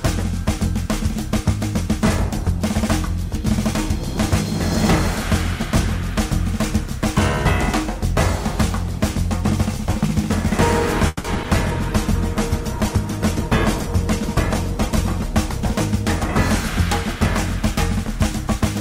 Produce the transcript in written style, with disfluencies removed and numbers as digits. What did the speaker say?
(no speech)